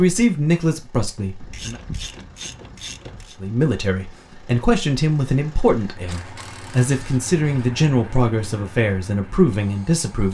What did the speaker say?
received Nicholas brusquely, military, and questioned him with an important air, as if considering the general progress of affairs and approving and disapproving